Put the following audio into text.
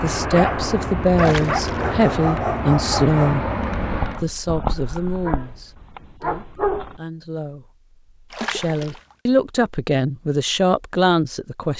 The steps of the bearers, heavy and slow. The sobs of the mourners, deep and low. Shelley. He looked up again with a sharp glance at the question.